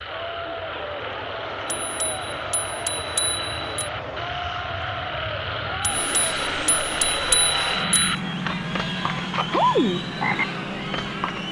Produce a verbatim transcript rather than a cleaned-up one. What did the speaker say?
Ooh.